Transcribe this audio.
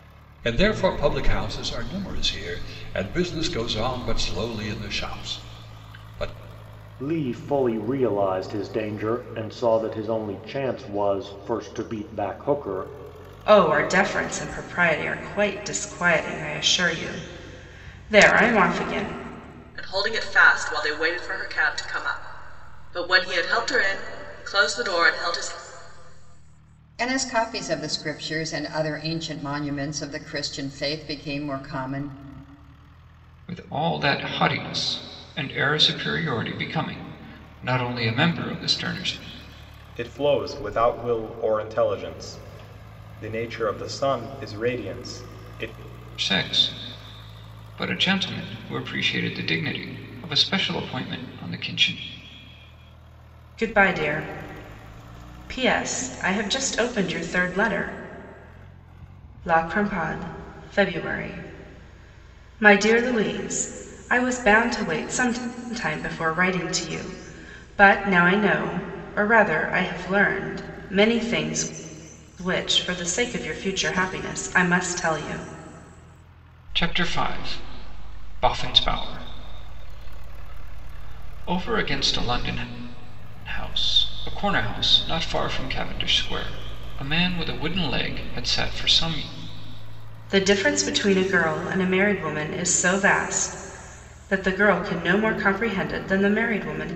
And therefore public houses are numerous here, and business goes on but slowly in the shops. But Lee fully realized his danger, and saw that his only chance was, first to beat back Hooker. Oh, our deference and propriety are quite disquieting, I assure you. There, I am off again. And holding it fast while they waited for her cab to come up. But when he had helped her in, he closed the door and held his... And as copies of the scriptures and other ancient monuments of the Christian faith became more common, with all that haughtiness and air of superiority becoming not only a member of the Sterners, it flows without will or intelligence. The nature of the sun is radiance. Sex, but a gentleman who appreciated the dignity of a special appointment on the kitchen. Goodbye, dear. P.S. I have just opened your third letter. La Crampade, February. My dear Louise, I was bound to wait some time before writing to you, but now I know, or rather I have learned, many things which, for the sake of your future happiness, I must tell you. Chapter 5. Boffin's Bower. Over against a London house, a corner house not far from Cavendish Square, a man with a wooden leg had sat for some years. The difference between a girl and a married woman is so vast that the girl can no more comprehend it than the married woman